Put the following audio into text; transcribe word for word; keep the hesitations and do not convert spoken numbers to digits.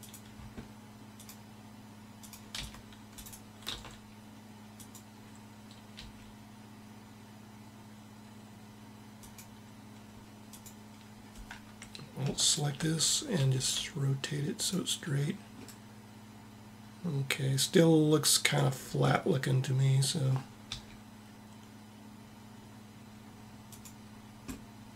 I'll select this and just rotate it so it's straight. Okay, still looks kind of flat looking to me, so